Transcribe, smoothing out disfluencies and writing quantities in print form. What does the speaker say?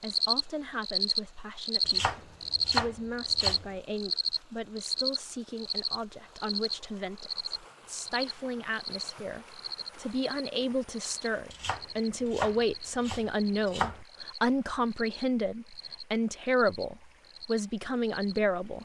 As often happens with passionate people, she was mastered by anger, but was still seeking an object on which to vent it. Stifling atmosphere, to be unable to stir, and to await something unknown, uncomprehended, and terrible, was becoming unbearable.